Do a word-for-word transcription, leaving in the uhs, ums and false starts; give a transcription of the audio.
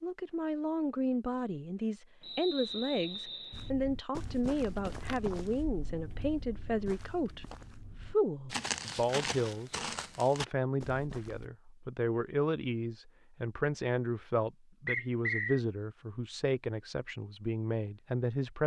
Look at my long green body and these endless legs, and then talk to me about having wings and a painted feathery coat. Fool. Bald Hills, all the family dined together, but they were ill at ease, and Prince Andrew felt that he was a visitor for whose sake an exception was being made, and that his